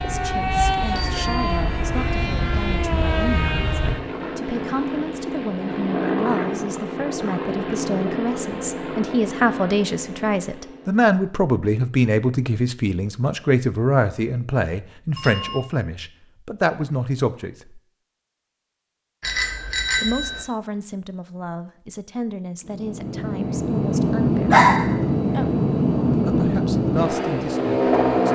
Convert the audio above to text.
It's chaste and chivalry is not to feel gallantry by any means. To pay compliments to the woman whom one loves is the first method of bestowing caresses, and he is half audacious who tries it. The man would probably have been able to give his feelings much greater variety and play in French or Flemish, but that was not his object. The most sovereign symptom of love is a tenderness that is, at times, almost unbearable. A perhaps lasting display.